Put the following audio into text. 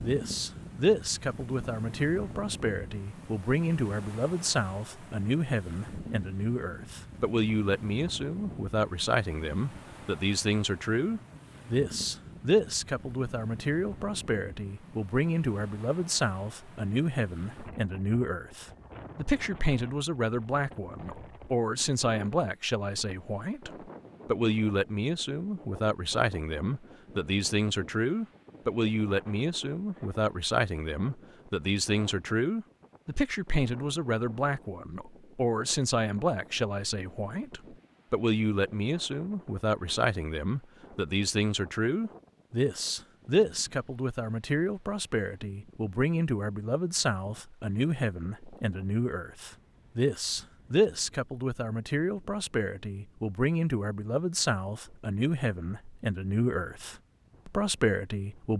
This, coupled with our material prosperity, will bring into our beloved South a new heaven and a new earth. But will you let me assume, without reciting them, that these things are true? This, coupled with our material prosperity, will bring into our beloved South a new heaven and a new earth. The picture painted was a rather black one, or since I am black, shall I say white? But will you let me assume, without reciting them, that these things are true? But will you let me assume, without reciting them, that these things are true? The picture painted was a rather black one, or since I am black, shall I say white? But will you let me assume, without reciting them, that these things are true? This, coupled with our material prosperity, will bring into our beloved South a new heaven and a new earth. This, coupled with our material prosperity, will bring into our beloved South a new heaven and a new earth. Prosperity will